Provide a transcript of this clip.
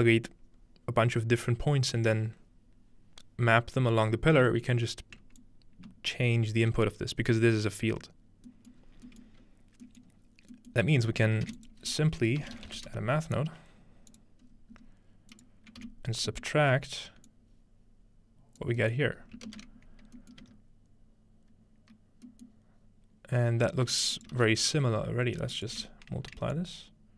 create a bunch of different points and then map them along the pillar, we can just change the input of this because this is a field. That means we can simply just add a math node and subtract what we get here. And that looks very similar already. Let's just multiply this.